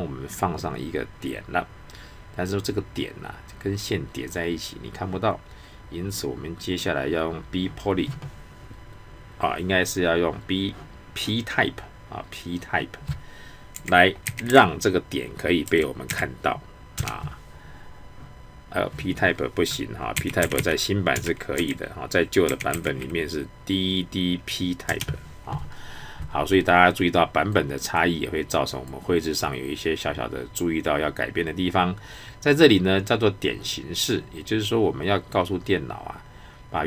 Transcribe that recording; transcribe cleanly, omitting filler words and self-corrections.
我们放上一个点了，但是这个点跟线叠在一起，你看不到，因此我们接下来要用 B poly 应该是要用 P type P type 来让这个点可以被我们看到P type 不行P type 在新版是可以的在旧的版本里面是 DDP type 好，所以大家注意到版本的差异也会造成我们绘制上有一些小小的注意到要改变的地方。在这里呢，叫做点形式，也就是说我们要告诉电脑把